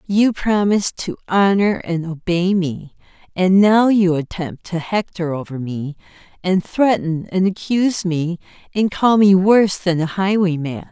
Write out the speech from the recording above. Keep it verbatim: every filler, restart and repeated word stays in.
You promised to honor and obey me, and now you attempt to hector over me, and threaten and accuse me, and call me worse than a highwayman.